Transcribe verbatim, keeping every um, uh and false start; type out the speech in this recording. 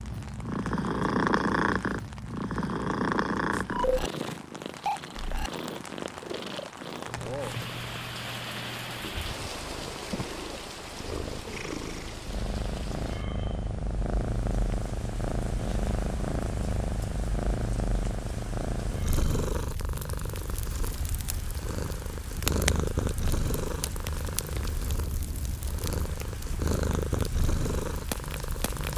(no speech)